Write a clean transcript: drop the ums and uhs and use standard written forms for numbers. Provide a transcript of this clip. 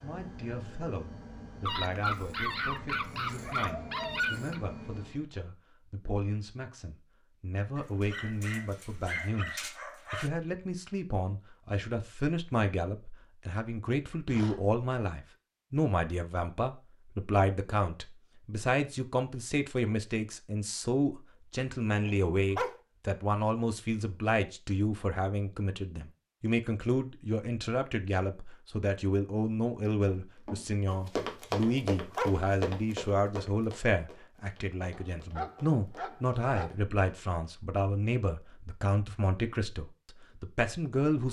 My dear fellow, replied Albert, your perfect ease of mind. Remember, for the future, Napoleon's maxim, never awaken me but for bad news. If you had let me sleep on, I should have finished my gallop, and have been grateful to you all my life. No, my dear Vampa, replied the Count. Besides, you compensate for your mistakes in so gentlemanly a way that one almost feels obliged to you for having committed them. You may conclude your interrupted gallop so that you will owe no ill will to Signor Luigi, who has indeed throughout this whole affair acted like a gentleman. No, not I, replied Franz, but our neighbor, the Count of Monte Cristo. The peasant girl who